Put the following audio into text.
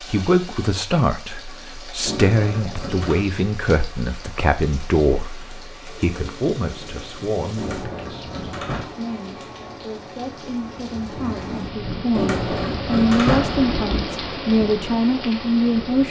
He woke with a start, staring at the waving curtain of the cabin door. He could almost have sworn that the kiss was just in the southern part of his home, and in the western parts, near the China and Indian Ocean.